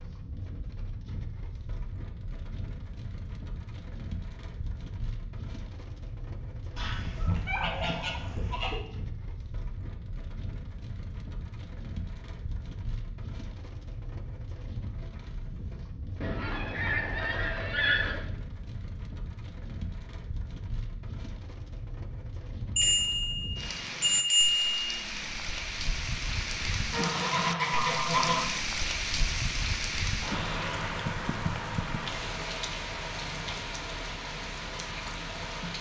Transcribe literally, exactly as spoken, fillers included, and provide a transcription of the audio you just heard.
(no speech)